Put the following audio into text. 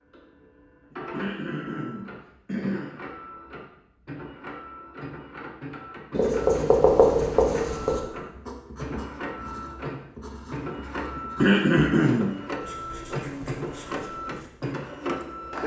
(no speech)